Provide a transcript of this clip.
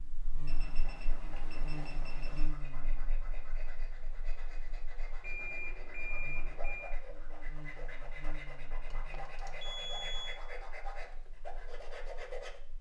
(no speech)